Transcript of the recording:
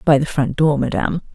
by the front door, madame.